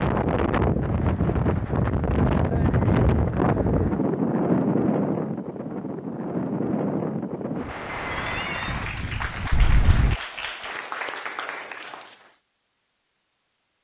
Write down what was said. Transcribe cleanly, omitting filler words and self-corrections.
(no speech)